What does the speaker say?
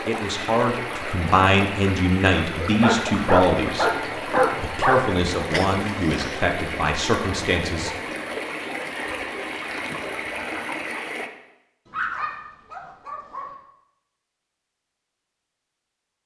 It is hard to combine and unite these two qualities. The carefulness of one who is affected by circumstances